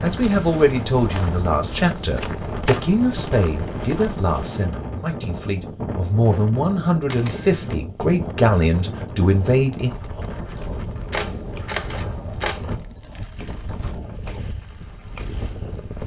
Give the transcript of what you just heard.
As we have already told you in the last chapter, the King of Spain did at last send a mighty fleet of more than 150 great galleons to invade